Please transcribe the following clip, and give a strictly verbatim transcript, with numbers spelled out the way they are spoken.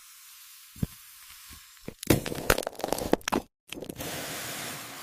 (no speech)